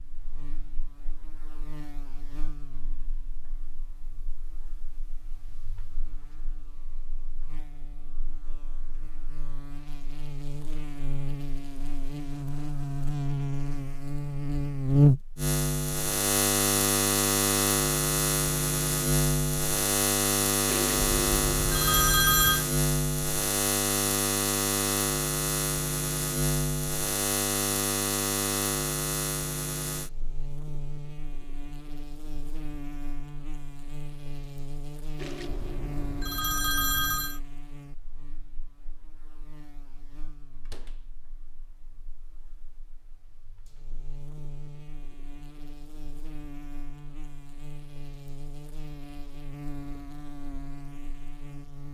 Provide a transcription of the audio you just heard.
(no speech)